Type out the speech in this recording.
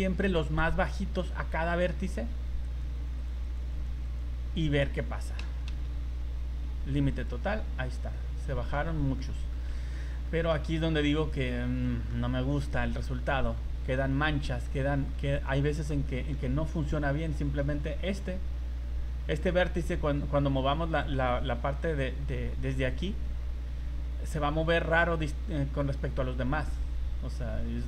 siempre los más bajitos a cada vértice y ver qué pasa. Límite total, ahí está, se bajaron muchos, pero aquí es donde digo que no me gusta el resultado. Quedan manchas, hay veces en que no funciona bien. Simplemente este vértice, cuando movamos la parte desde aquí, se va a mover raro con respecto a los demás. O sea, es